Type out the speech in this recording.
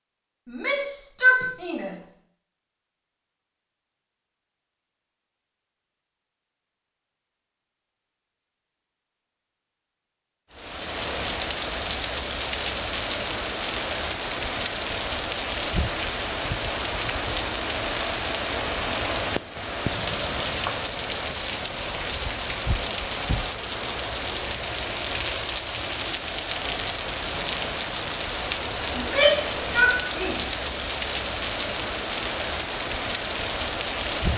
Mr. Penis!